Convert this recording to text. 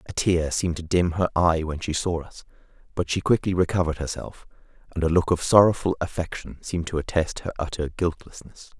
A tear seemed to dim her eye when she saw us, but she quickly recovered herself, and a look of sorrowful affection seemed to attest her utter guiltlessness.